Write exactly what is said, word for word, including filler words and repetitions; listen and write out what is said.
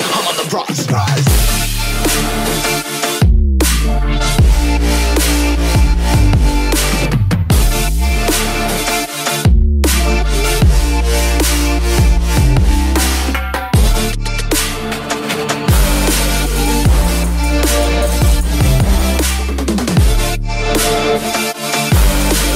I'm on the rotten rise.